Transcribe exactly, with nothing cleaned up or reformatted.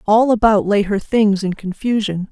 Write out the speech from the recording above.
all about lay her things in confusion.